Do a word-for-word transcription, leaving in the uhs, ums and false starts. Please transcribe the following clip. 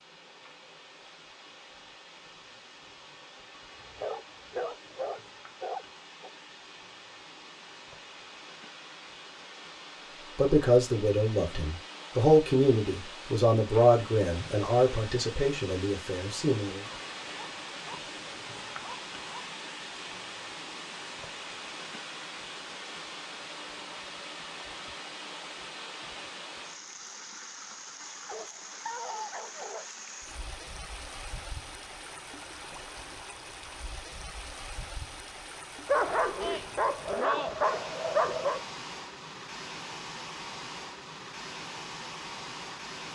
But because the widow loved him, the whole community was on the broad grin, and our participation in the affair seemingly.